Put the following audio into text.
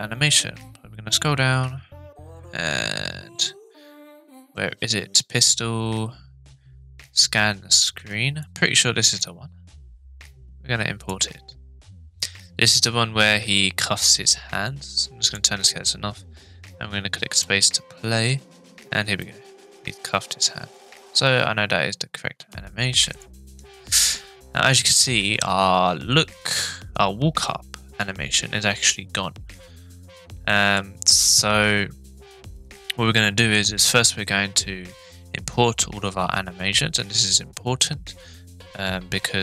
animation. I'm going to scroll down, and where is it? Pistol, scan screen. Pretty sure this is the one. We're going to import it. This is the one where he cuffs his hands. I'm just going to turn the skeleton off. I'm going to click space to play, and here we go. He cuffed his hand. So I know that is the correct animation. Now, as you can see, our walk up animation is actually gone. So what we're going to do is first we're going to import all of our animations, and this is important because